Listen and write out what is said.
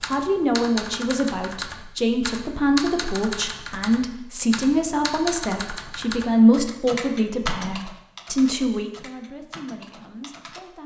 Hardly knowing what she was about, Jane took the pan to the porch and, seating herself on the step, she began most awkwardly to purr. "'Tisn't too late when my birthday money comes, won't that